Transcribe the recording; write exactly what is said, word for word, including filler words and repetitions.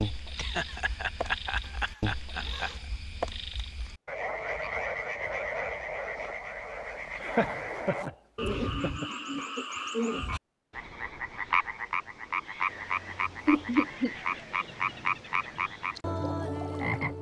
(no speech)